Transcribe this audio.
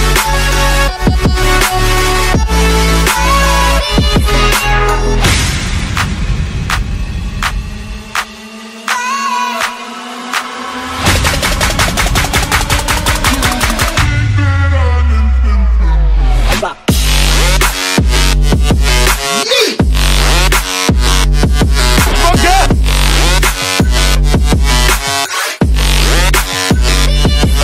(no speech)